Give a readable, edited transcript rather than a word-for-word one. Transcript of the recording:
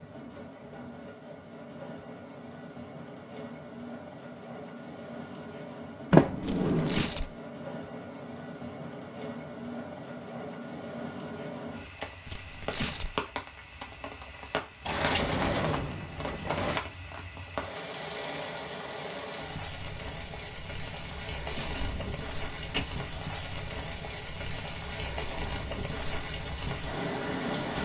(no speech)